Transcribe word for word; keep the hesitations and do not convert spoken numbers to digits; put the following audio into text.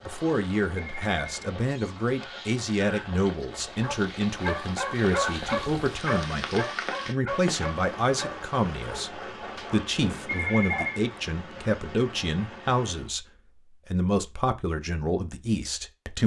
Before a year had passed, a band of great Asiatic nobles entered into a conspiracy to overturn Michael and replace him by Isaac Comnenus, the chief of one of the ancient Cappadocian houses and the most popular general of the East. To